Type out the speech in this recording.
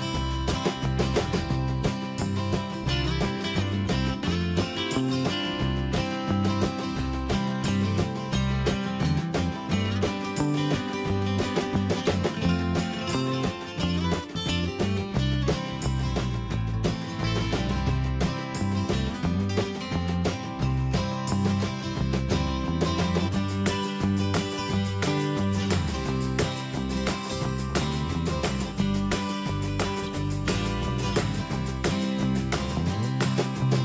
(no speech)